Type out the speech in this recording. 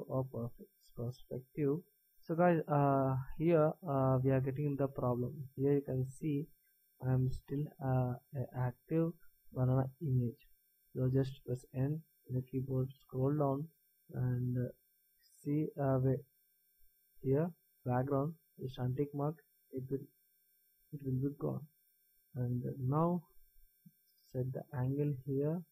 or perspective. So guys, here we are getting the problem. Here you can see I am still active banana image. So just press N in the keyboard, scroll down and see here background is antique mark. It will be gone. And now set the angle here